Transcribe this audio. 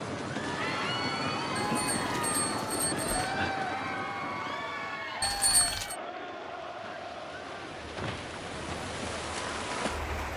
(no speech)